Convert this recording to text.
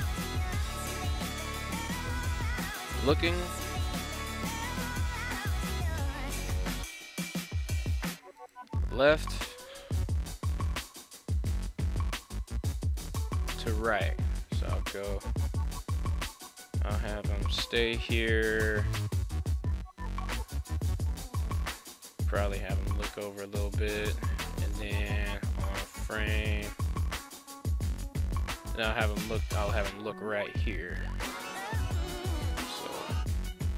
Looking. Left. To right. So I'll go. I'll have them stay here. Probably have them look over a little bit. And then on frame. And I'll have them look right here.